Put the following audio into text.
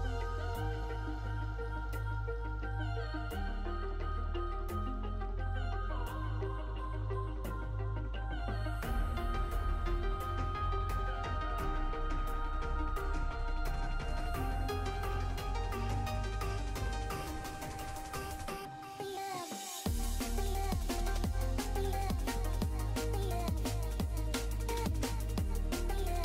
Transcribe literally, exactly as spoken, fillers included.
(no speech)